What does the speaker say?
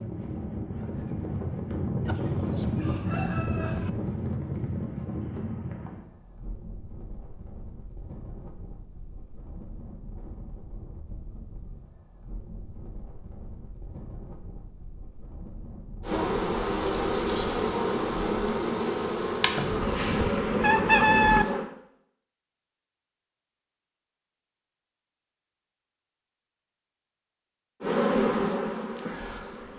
(no speech)